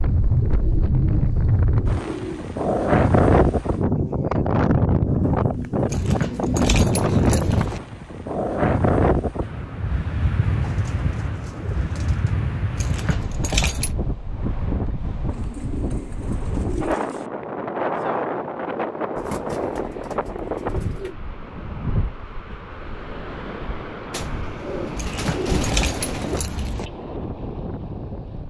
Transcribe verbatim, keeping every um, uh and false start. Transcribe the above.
(no speech)